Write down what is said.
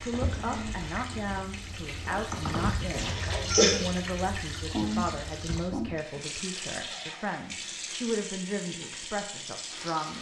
To look up and not down, to look out and not in. One of the lessons which her father had been most careful to teach her, her friends. She would have been driven to express herself strongly.